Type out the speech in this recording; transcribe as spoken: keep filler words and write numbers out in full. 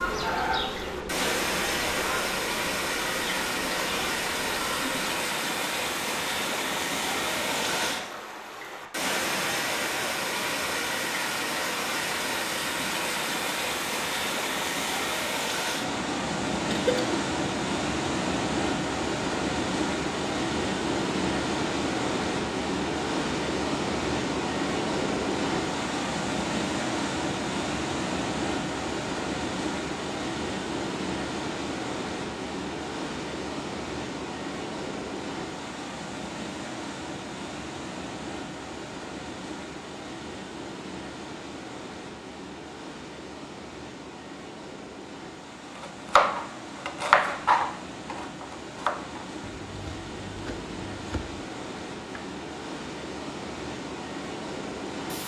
(no speech)